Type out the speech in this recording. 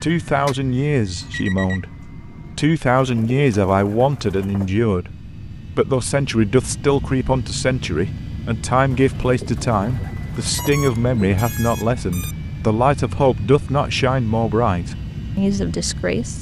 2,000 years, she moaned. 2,000 years have I wanted and endured. But though century doth still creep on to century, and time give place to time, the sting of memory hath not lessened. The light of hope doth not shine more bright. Years of disgrace,